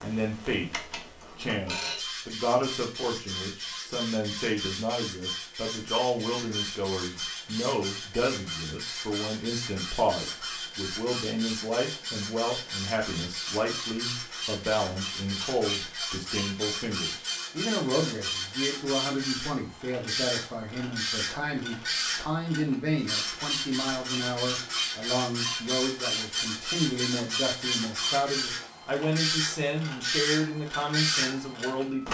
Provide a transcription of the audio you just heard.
And then Fate, chance, the goddess of fortune, which some men say does not exist, but which all wilderness goers know does exist. For one instant pause. With Will Banion's life and wealth and happiness lightly a balance in cold, disdainful fingers. Even a road racer, G8 to 120, failed to satisfy him, and for a time he pined in vain at 20 miles an hour along roads that were continually more dusty and more crowded. I went into sin and shared in the common sins of worldly